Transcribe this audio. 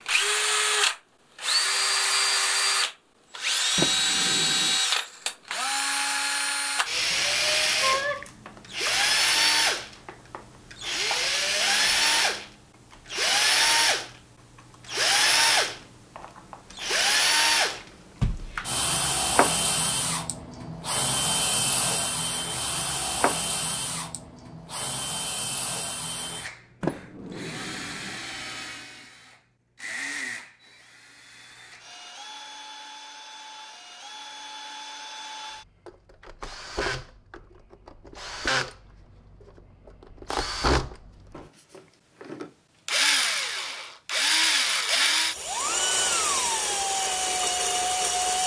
(no speech)